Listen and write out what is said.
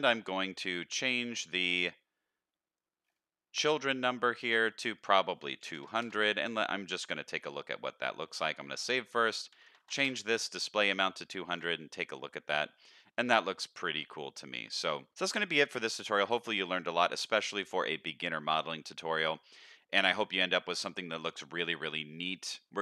I'm going to change the children number here to probably 200, and I'm just going to take a look at what that looks like. I'm going to save first, change this display amount to 200, and take a look at that. And that looks pretty cool to me. So that's going to be it for this tutorial. Hopefully you learned a lot, especially for a beginner modeling tutorial. And I hope you end up with something that looks really, really neat.